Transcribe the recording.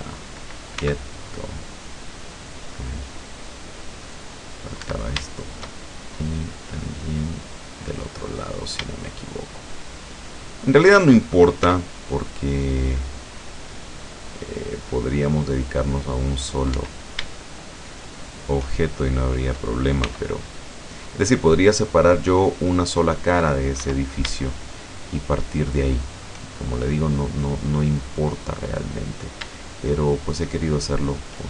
ゲット、faltaba esto y también del otro lado, si no me equivoco. En realidad no importa, porque podríamos dedicarnos a un solo objeto y no habría problema, pero es decir, podría separar yo una sola cara de ese edificio y partir de ahí. Como le digo, no importa realmente, pero pues he querido hacerlo